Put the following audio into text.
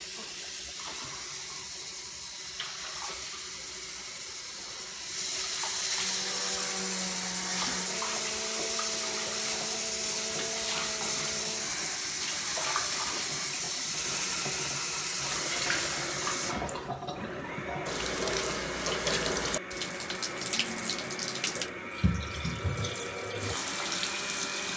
(no speech)